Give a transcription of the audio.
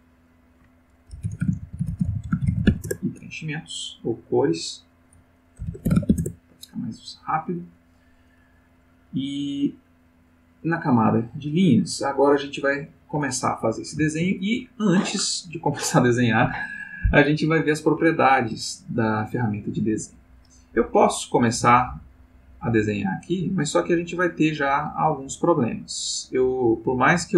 e preenchimentos ou cores, para ficar mais rápido. E na camada de linhas, agora a gente vai começar a fazer esse desenho, e antes de começar a desenhar, a gente vai ver as propriedades da ferramenta de desenho. Eu posso começar a desenhar aqui, mas só que a gente vai ter já alguns problemas. Por mais que